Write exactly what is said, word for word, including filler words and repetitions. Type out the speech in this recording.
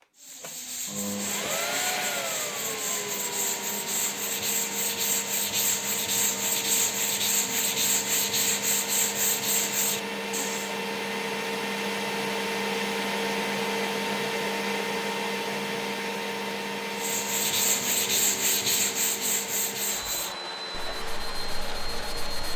(no speech)